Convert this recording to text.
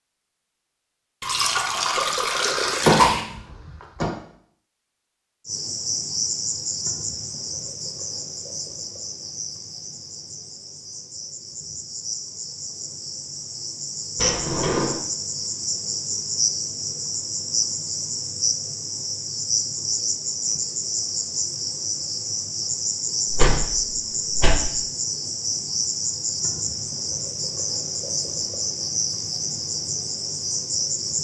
(no speech)